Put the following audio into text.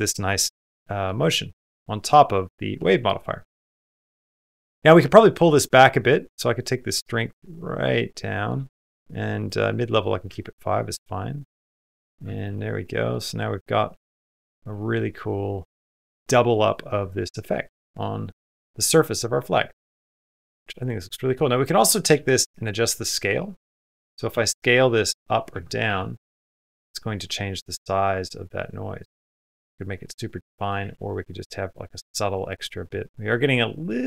this nice motion on top of the wave modifier. Now we could probably pull this back a bit. So I could take the strength right down, and mid-level I can keep at 5 is fine. And there we go. So now we've got a really cool double up of this effect on the surface of our flag. I think this looks really cool. Now we can also take this and adjust the scale. So if I scale this up or down, it's going to change the size of that noise. We could make it super fine, or we could just have like a subtle extra bit. We are getting a little